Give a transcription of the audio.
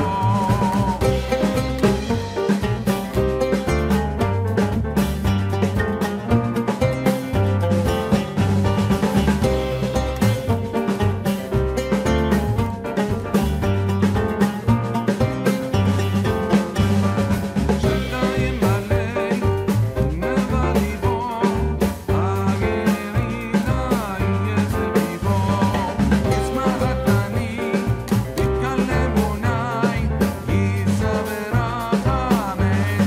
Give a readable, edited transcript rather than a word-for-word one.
(no speech)